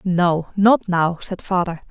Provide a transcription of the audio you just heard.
No, not now, said Father.